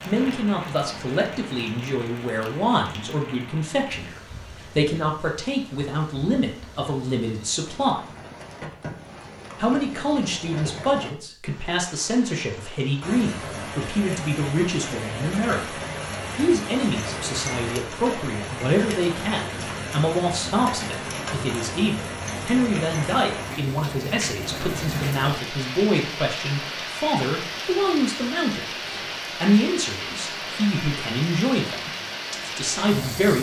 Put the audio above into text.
Men cannot thus collectively enjoy rare wines or good confectioner. They cannot partake without limit of a limited supply. How many college students' budgets could pass the censorship of Hetty Green, reputed to be the richest woman in America? These enemies of society appropriate whatever they can, and the law stops them if it is evil. Henry Van Dyke, in one of his essays, puts into the mouth of his boy the question, "Father, who owns the mountains?" And the answer is, he who can enjoy them. It's decided very